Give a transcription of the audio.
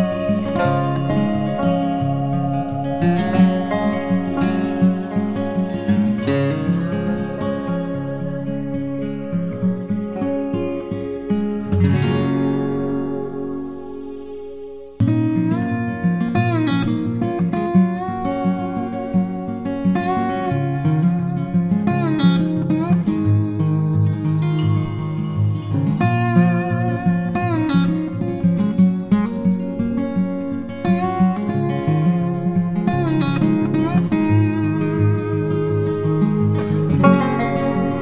(no speech)